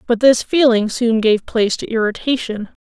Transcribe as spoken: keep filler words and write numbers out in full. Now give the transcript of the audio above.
But this feeling soon gave place to irritation.